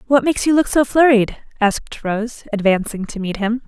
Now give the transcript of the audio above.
What makes you look so flurried? Asked Rose, advancing to meet him.